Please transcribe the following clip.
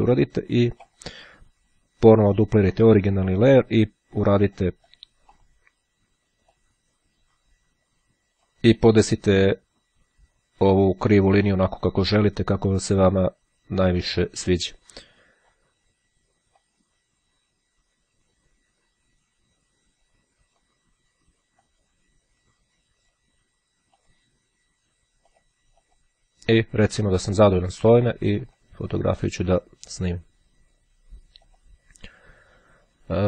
uradite i ponovo duplirajte originalni layer i uradite i podesite ovu krivu liniju onako kako želite, kako se vama najviše sviđa. I recimo da sam zadovoljan s ovime i fotografiju ću da snimim.